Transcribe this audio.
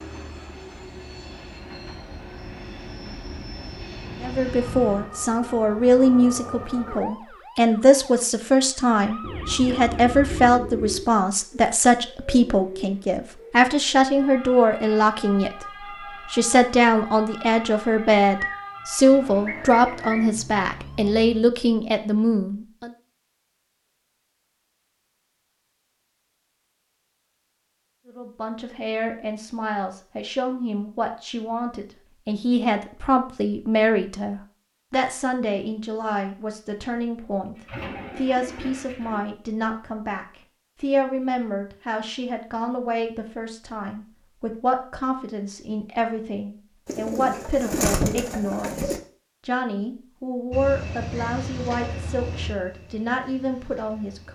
Never before sung for really musical people, and this was the first time she had ever felt the response that such people can give. After shutting her door and locking it, she sat down on the edge of her bed. Silver dropped on his back and lay looking at the moon. Little bunch of hair and smiles had shown him what she wanted, and he had promptly married her. That Sunday in July was the turning point. Thea's peace of mind did not come back. Thea remembered how she had gone away the first time, with what confidence in everything, and what pitiful ignorance. Johnny, who wore a blousy white silk shirt, did not even put on his coat.